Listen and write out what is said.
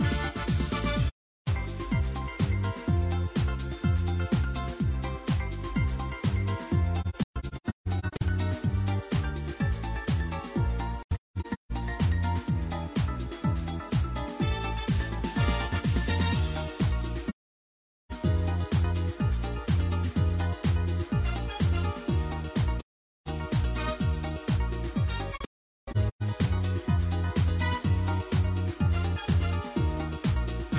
(no speech)